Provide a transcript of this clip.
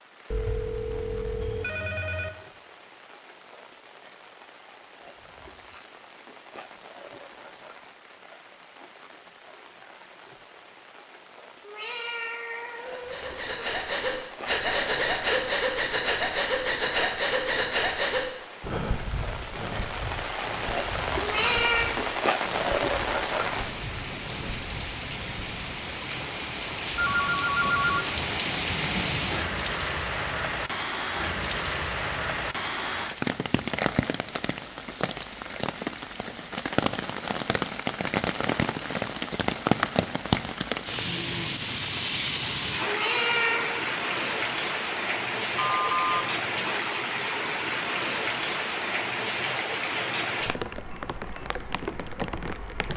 (no speech)